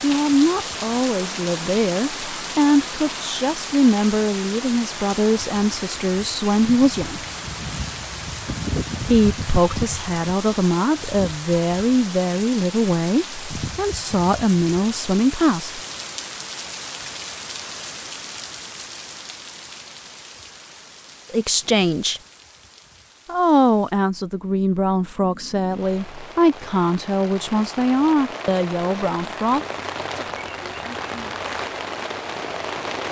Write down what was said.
He had not always lived there, and could just remember leaving his brothers and sisters when he was young. He poked his head out of the mud a very, very little way and saw a minnow swimming past. Exchange. "Oh," answered the green-brown frog sadly, "I can't tell which ones they are." The yellow-brown frog